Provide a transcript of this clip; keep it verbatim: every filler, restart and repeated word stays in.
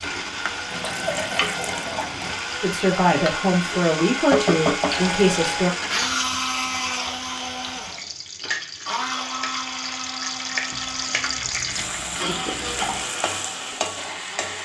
Would survive at home for a week or two in case a storm.